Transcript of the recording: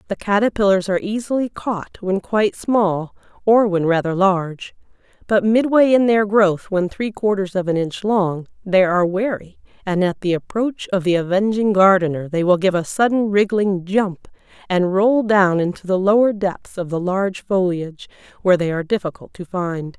The caterpillars are easily caught when quite small or when rather large, but midway in their growth, when 3/4 of an inch long, they are wary, and at the approach of the avenging gardener they will give a sudden wriggling jump and roll down into the lower depths of the large foliage, where they are difficult to find.